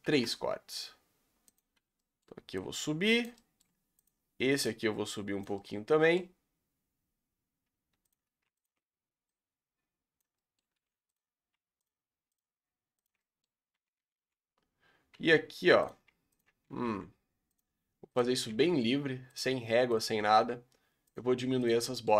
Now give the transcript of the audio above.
3 cortes. Então, aqui eu vou subir. Esse aqui eu vou subir um pouquinho também. E aqui, ó. Vou fazer isso bem livre, sem régua, sem nada. Eu vou diminuir essas bordas.